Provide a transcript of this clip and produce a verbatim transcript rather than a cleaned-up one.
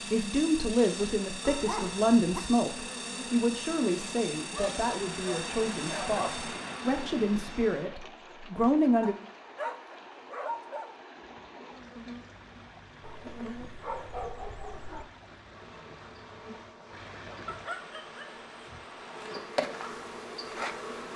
If doomed to live within the thickest of London smoke, you would surely say that that would be your chosen spot. Wretched in spirit, groaning under...